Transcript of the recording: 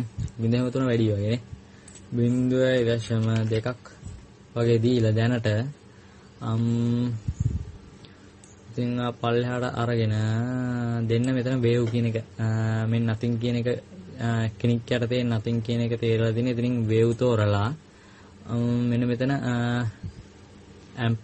0.3 වැඩි වගේ නේ 0.2ක් වගේ දීලා දැනට ඉතින් පල්ලෙහාට අරගෙන දෙන්න මෙතන වේව් කියන එක මෙන්න nothing කියන එක කෙනෙක් යටතේ nothing කියන එක තේරලා දින ඉතින් වේව් තෝරලා මෙන්න මෙතන